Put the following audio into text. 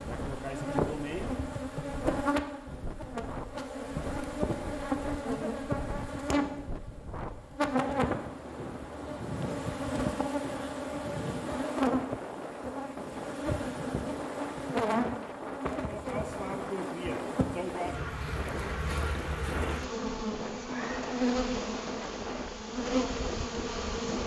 Vou colocar isso aqui no meio.